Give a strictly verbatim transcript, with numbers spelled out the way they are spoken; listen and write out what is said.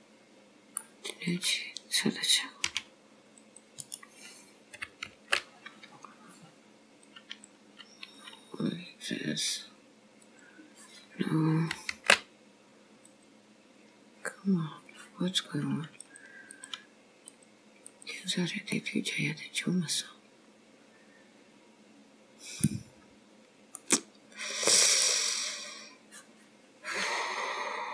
Третий задача. This. No. Come on. What's going on? Sorry, they do jaya the chumasa.